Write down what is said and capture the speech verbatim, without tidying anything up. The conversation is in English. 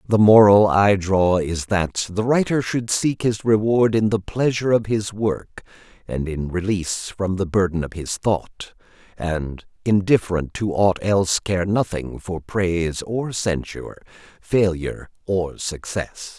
The moral I draw is that the writer should seek his reward in the pleasure of his work, and in release from the burden of his thought, and, indifferent to aught else, care nothing for praise or censure, failure or success.